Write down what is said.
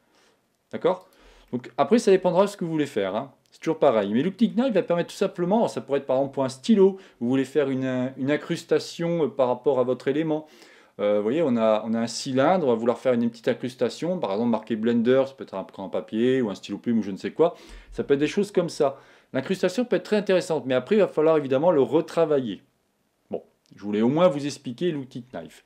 D'accord? Donc après, ça dépendra de ce que vous voulez faire, hein. C'est toujours pareil. Mais l'Uptyknal, il va permettre tout simplement, ça pourrait être par exemple pour un stylo, vous voulez faire une incrustation par rapport à votre élément. Vous voyez, on a un cylindre, on va vouloir faire une petite incrustation, par exemple marqué Blender, ça peut être un crayon papier ou un stylo plume ou je ne sais quoi. Ça peut être des choses comme ça. L'incrustation peut être très intéressante, mais après, il va falloir évidemment le retravailler. Bon, je voulais au moins vous expliquer l'outil Knife.